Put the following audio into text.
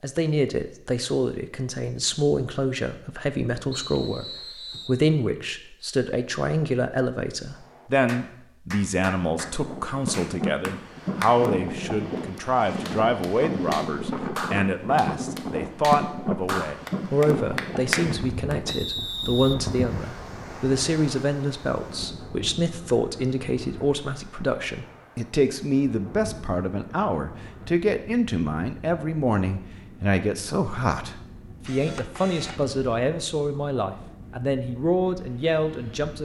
As they neared it, they saw that it contained a small enclosure of heavy metal scrollwork, within which stood a triangular elevator. Then these animals took counsel together how they should contrive to drive away the robbers, and at last they thought of a way. Moreover, they seemed to be connected, the one to the other, with a series of endless belts, which Smith thought indicated automatic production. It takes me the best part of an hour to get into mine every morning, and I get so hot. He ain't the funniest buzzard I ever saw in my life. And then he roared and yelled and jumped